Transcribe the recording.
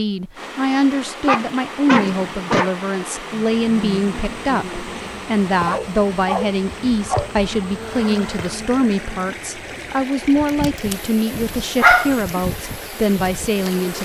I understood that my only hope of deliverance lay in being picked up, and that, though by heading east I should be clinging to the stormy parts, I was more likely to meet with a ship hereabouts than by sailing into